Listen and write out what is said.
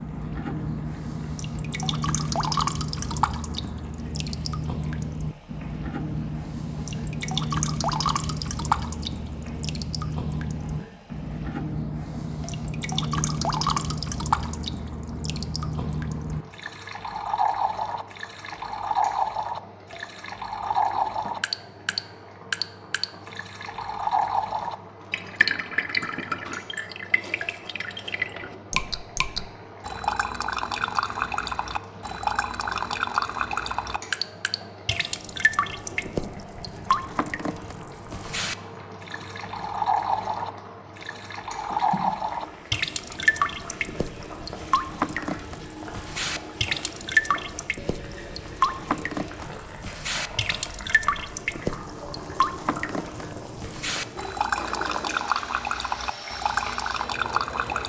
(no speech)